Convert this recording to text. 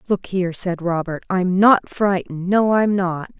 "Look here," said Robert, "I'm not frightened. No, I'm not.